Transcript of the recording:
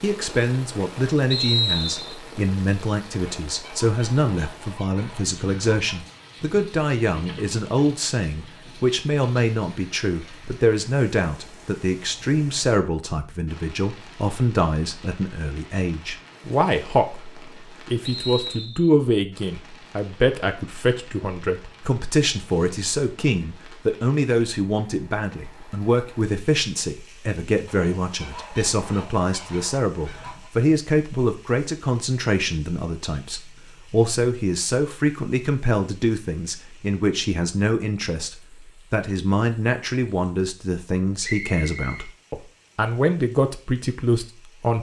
He expends what little energy he has in mental activities, so has none left for violent physical exertion. The good die young is an old saying which may or may not be true, but there is no doubt that the extreme cerebral type of individual often dies at an early age. Why, Hawk? If it was to do away again, I bet I could fetch 200. Competition for it is so keen that only those who want it badly and work with efficiency ever get very much of it. This often applies to the cerebral, for he is capable of greater concentration than other types. Also, he is so frequently compelled to do things in which he has no interest that his mind naturally wanders to the things he cares about. And when they got pretty close on